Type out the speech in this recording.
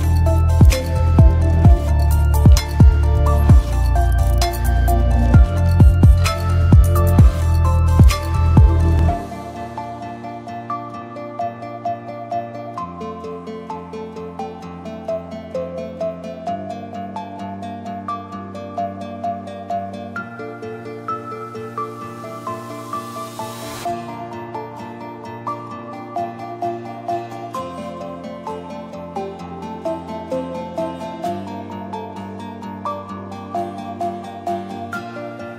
(no speech)